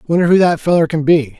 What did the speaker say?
Wonder who that feller can be.